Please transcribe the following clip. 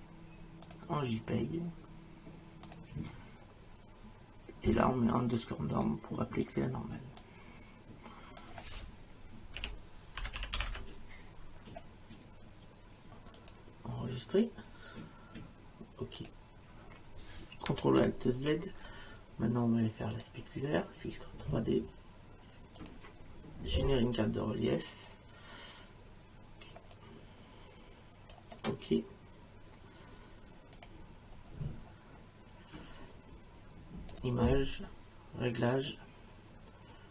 en JPEG. Et là on met underscore norm pour rappeler que c'est la normale. Enregistrer. Ok. CTRL Alt Z. Maintenant on va aller faire la spéculaire, filtre 3D, générer une carte de relief. Ok. Image, réglage,